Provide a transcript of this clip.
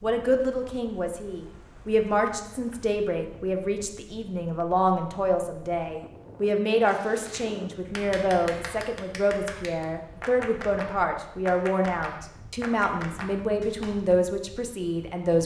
What a good little king was he! We have marched since daybreak, we have reached the evening of a long and toilsome day. We have made our first change with Mirabeau, the second with Robespierre, the third with Bonaparte. We are worn out. 2 mountains, midway between those which precede and those